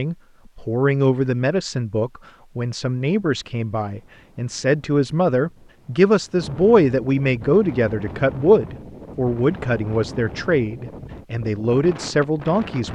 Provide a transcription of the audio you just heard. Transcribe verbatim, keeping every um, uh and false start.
poring over the medicine book when some neighbors came by and said to his mother, "Give us this boy that we may go together to cut wood," for wood cutting was their trade, and they loaded several donkeys